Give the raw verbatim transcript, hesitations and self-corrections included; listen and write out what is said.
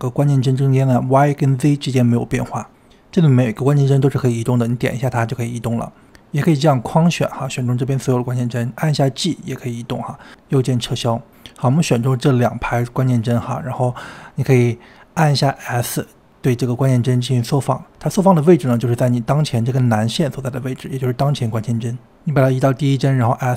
个关键帧中间的 Y 跟 Z 之间没有变化。这里每个关键帧都是可以移动的，你点一下它就可以移动了。也可以这样框选哈，选中这边所有的关键帧，按下 G 也可以移动哈，右键撤销。好，我们选中这两排关键帧哈，然后你可以按下 S 对这个关键帧进行缩放，它缩放的位置呢就是在你当前这根蓝线所在的位置，也就是当前关键帧。你把它移到第一帧，然后 S